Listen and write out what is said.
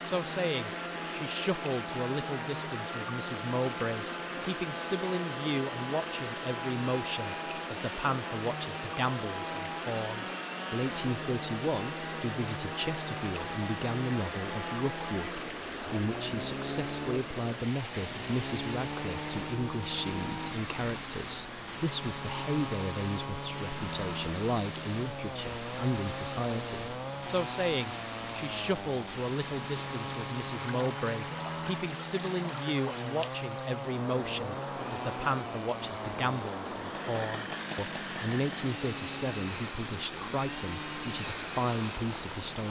So saying, she shuffled to a little distance with Mrs. Mowbray, keeping Sybil in view and watching every motion as the panther watches the gambols of the fawn. In 1831, he visited Chesterfield and began the novel of Rookwood, in which he successfully applied the method of Mrs. Radcliffe to English scenes and characters. This was the heyday of Ainsworth's reputation, alike in literature and in society. So saying, she shuffled to a little distance with Mrs. Mowbray, keeping Sybil in view and watching every motion as the panther watches the gambols of the fawn. And in 1837 he published Crichton, which is a fine piece of historical